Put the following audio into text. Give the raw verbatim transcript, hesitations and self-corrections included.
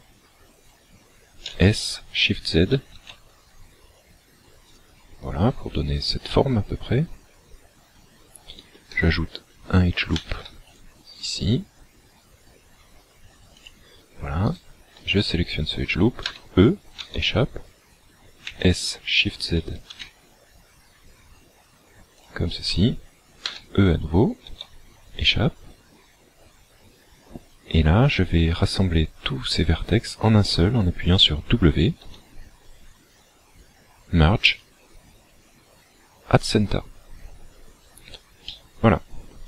S, Shift Z. Voilà, pour donner cette forme à peu près. J'ajoute un edge loop ici. Voilà. Je sélectionne ce edge loop. E, échappe. S, Shift Z. Comme ceci. E à nouveau. Échappe. Et là, je vais rassembler tous ces vertex en un seul en appuyant sur W. Merge. Add Center. Voilà.